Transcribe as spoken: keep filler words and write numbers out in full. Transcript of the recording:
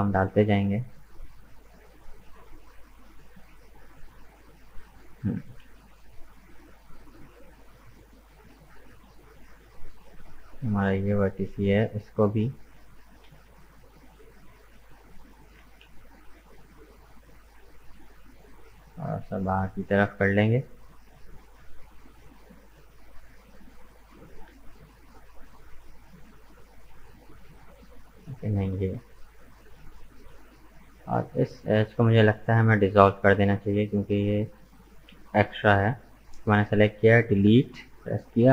हम डालते जाएंगे। हमारा ये वर्टिस है, इसको भी थोड़ा सा बाहर की तरफ कर लेंगे। नहीं ये, और इस एज को मुझे लगता है हमें डिसॉल्व कर देना चाहिए क्योंकि ये एक्स्ट्रा है। मैंने सेलेक्ट किया, डिलीट प्रेस किया